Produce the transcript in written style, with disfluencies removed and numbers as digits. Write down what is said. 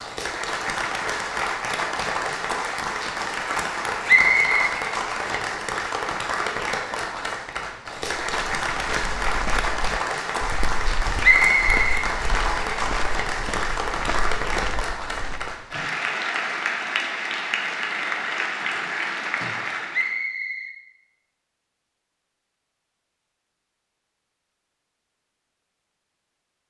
(no speech)